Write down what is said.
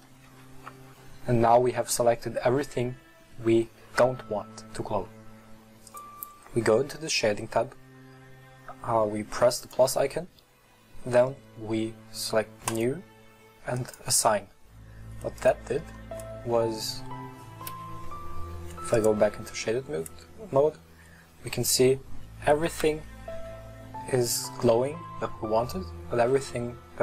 And now we have selected everything we don't want to clone. We go into the shading tab, we press the plus icon, then we select new and assign. What that did was, if I go back into shaded mode, we can see everything is glowing that we wanted, but everything